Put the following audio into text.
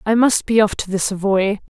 I must be off to the Savoy.